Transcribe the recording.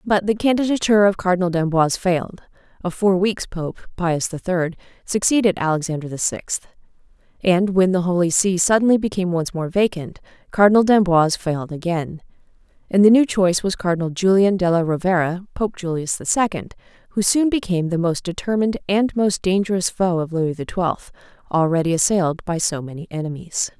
But the candidature of Cardinal d'Amboise failed. A 4-week pope, Pius III, succeeded Alexander VI. And when the Holy See suddenly became once more vacant, Cardinal d'Amboise failed again. And the new choice was Cardinal Julian della Rovera, Pope Julius II, who soon became the most determined and most dangerous foe of Louis XII, already assailed by so many enemies.